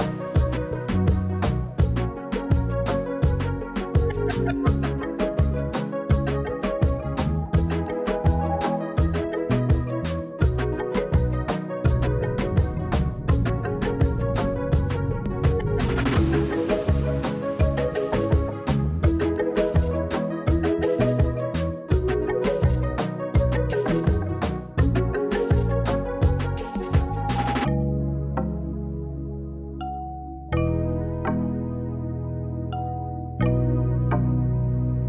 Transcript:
(no speech)